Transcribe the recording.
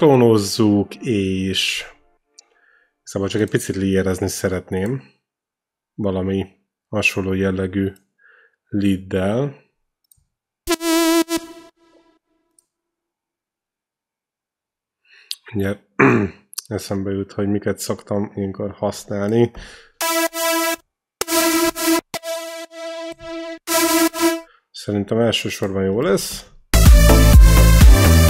klónozzuk, és szóval csak egy picit layerrezni szeretném valami hasonló jellegű leaddel. Ugye eszembe jut, hogy miket szoktam ilyenkor használni. Szerintem elsősorban jó lesz.